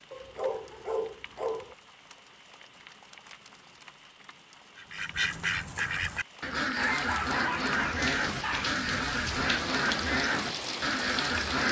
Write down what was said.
(no speech)